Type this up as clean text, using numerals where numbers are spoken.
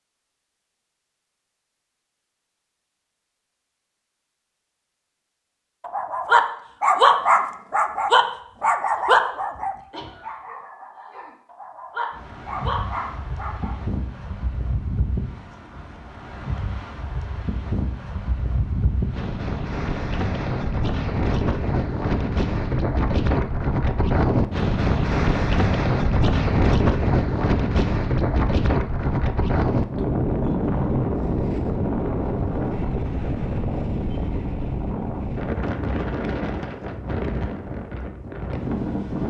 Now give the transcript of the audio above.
(no speech)